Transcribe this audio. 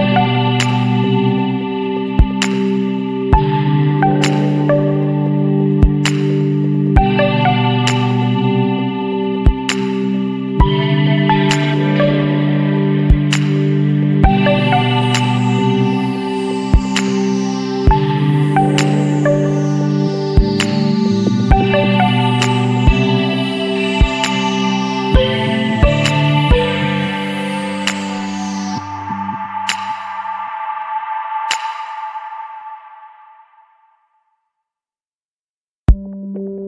(no speech)